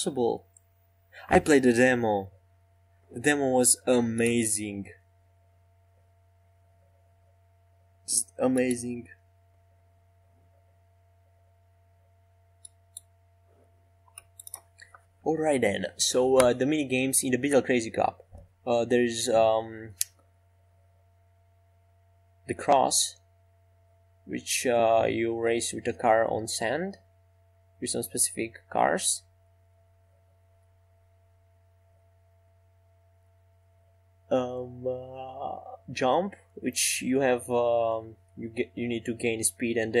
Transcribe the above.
possible. I played the demo. The demo was amazing. Just amazing. Alright then, so the mini games in the Beetle Crazy Cup. There's the cross, which you race with a car on sand with some specific cars. Jump, which you have you need to gain speed and